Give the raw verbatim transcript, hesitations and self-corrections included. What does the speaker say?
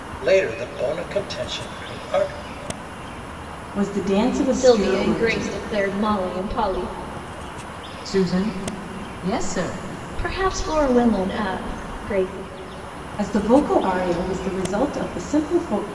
Later, the bone of contention grew harder. Was the dance of a Sylvia and Grace, declared Molly and Polly. Susan? Yes, sir. Perhaps Flora Winland, uh, Grace. As the vocal aria was the result of the simple folk